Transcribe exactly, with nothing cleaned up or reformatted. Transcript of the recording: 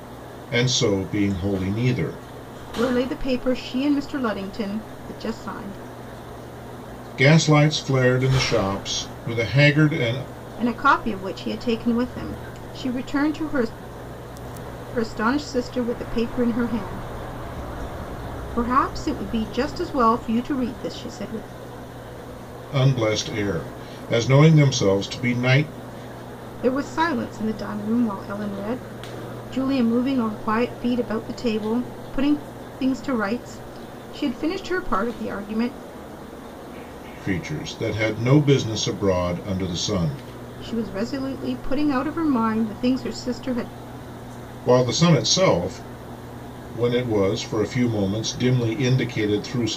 and so being wholly neither. Where lay the paper she and Mister Luddington had just signed? Gaslights flared in the shops, with a haggard and... and a copy of which he had taken with him. She returned to her, her astonished sister with the paper in her hand. Perhaps it would be just as well for you to read this, she said with unblessed air, as knowing themselves to be night. There was silence in the dining room while Ellen read, Julia moving on quiet feet about the table, putting things to rights. She had finished her part of the argument. Creatures that had no business abroad under the sun. She was resolutely putting out of her mind the things her sister had... While the sun itself, when it was for a few moments dimly indicated through